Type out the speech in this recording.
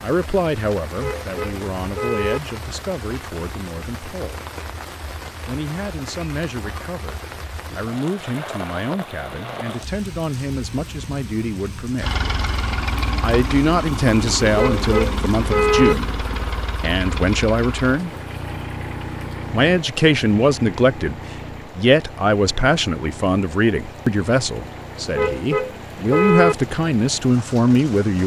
I replied, however, that we were on a voyage of discovery toward the northern pole. When he had in some measure recovered, I removed him to my own cabin and attended on him as much as my duty would permit. I do not intend to sail until the month of June. And when shall I return? My education was neglected, yet I was passionately fond of reading. "Your vessel," said he. "Will you have the kindness to inform me whither you